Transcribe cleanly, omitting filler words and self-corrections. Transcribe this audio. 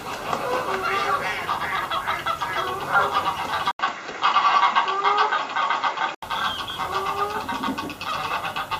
(no speech)